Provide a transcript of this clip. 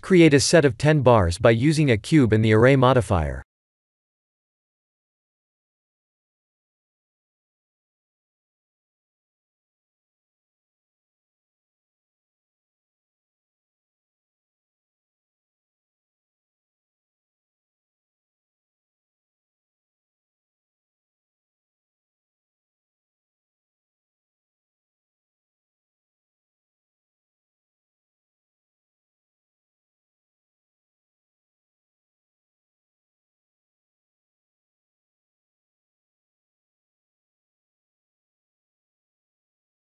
Create a set of 10 bars by using a cube and the array modifier.